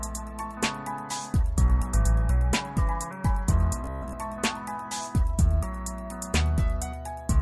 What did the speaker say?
(no speech)